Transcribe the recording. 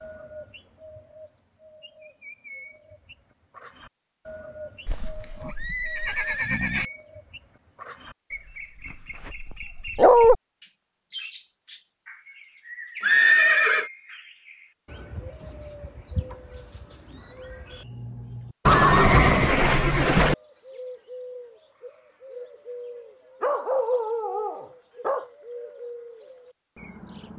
(no speech)